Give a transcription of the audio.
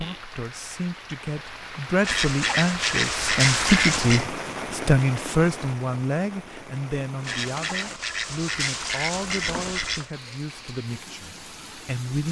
doctor seemed to get dreadfully anxious and fidgety, standing first on one leg and then on the other, looking at all the bottles he had used for the mixture, and reading